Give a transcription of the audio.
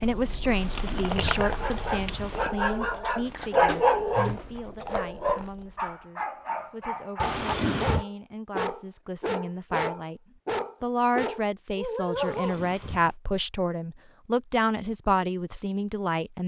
and it was strange to see his short, substantial, clean, neat figure in the field at night among the soldiers, with his overcoat and cane and glasses glistening in the firelight. The large, red-faced soldier in a red cap pushed toward him, looked down at his body with seeming delight, and